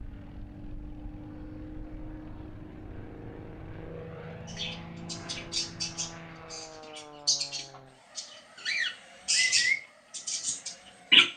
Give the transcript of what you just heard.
(no speech)